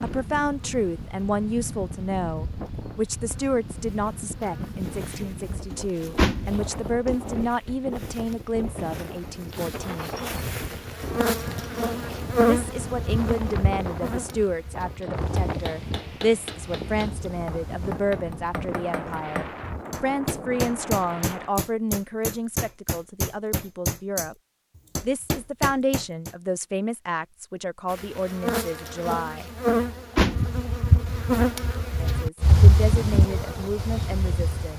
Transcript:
A profound truth, and one useful to know, which the Stuarts did not suspect in 1662, and which the Bourbons did not even obtain a glimpse of in 1814. This is what England demanded of the Stuarts after the Protector. This is what France demanded of the Bourbons after the Empire. France, free and strong, had offered an encouraging spectacle to the other peoples of Europe. This is the foundation of those famous acts which are called the Ordinances of July. Have been designated as movement and resistance.